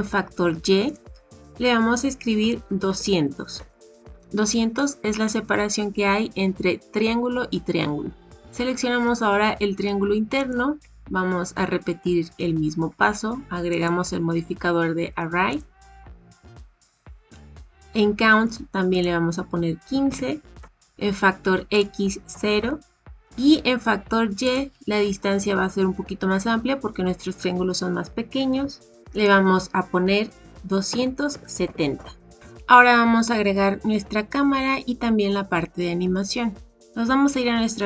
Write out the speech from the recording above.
factor y, le vamos a escribir 200. 200 es la separación que hay entre triángulo y triángulo. Seleccionamos ahora el triángulo interno, vamos a repetir el mismo paso, agregamos el modificador de array. En count también le vamos a poner 15, en factor x 0 y en factor y la distancia va a ser un poquito más amplia porque nuestros triángulos son más pequeños. Le vamos a poner 270. Ahora vamos a agregar nuestra cámara y también la parte de animación. Nos vamos a ir a nuestra